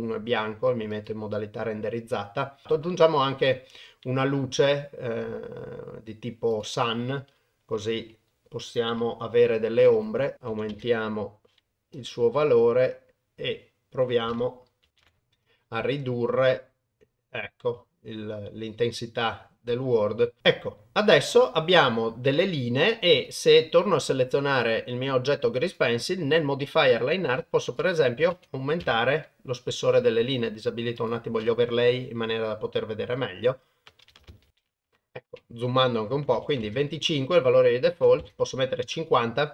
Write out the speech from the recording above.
bianco, mi metto in modalità renderizzata. Aggiungiamo anche una luce di tipo sun, così possiamo avere delle ombre. Aumentiamo il suo valore e proviamo a ridurre, ecco, l'intensità del World. Ecco, adesso abbiamo delle linee e se torno a selezionare il mio oggetto Grease Pencil, nel modifier Line Art posso per esempio aumentare lo spessore delle linee. Disabilito un attimo gli overlay in maniera da poter vedere meglio. Ecco, zoomando anche un po', quindi 25 il valore di default, posso mettere 50